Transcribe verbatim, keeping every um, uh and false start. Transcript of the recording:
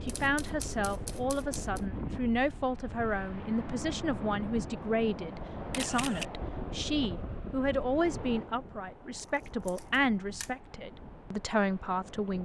she found herself all of a sudden, through no fault of her own, in the position of one who is degraded, dishonoured. She, who had always been upright, respectable and respected. The towing path to Wing